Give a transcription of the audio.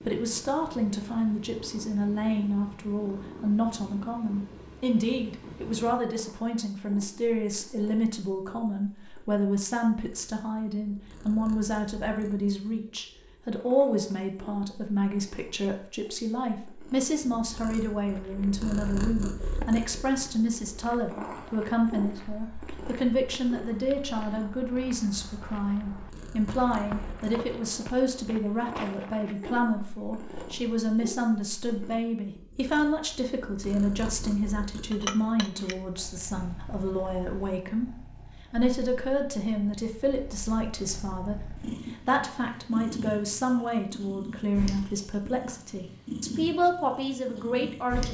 But it was startling to find the gypsies in a lane after all, and not on a common. Indeed, it was rather disappointing for a mysterious, illimitable common, where there were sandpits to hide in, and one was out of everybody's reach, had always made part of Maggie's picture of gypsy life. Mrs. Moss hurried away with her into another room, and expressed to Mrs. Tulliver, who accompanied her, the conviction that the dear child had good reasons for crying, implying that if it was supposed to be the rattle that baby clamoured for, she was a misunderstood baby. He found much difficulty in adjusting his attitude of mind towards the son of Lawyer Wakeham, and it had occurred to him that if Philip disliked his father, that fact might go some way toward clearing up his perplexity. Speedball puppies have a great origin.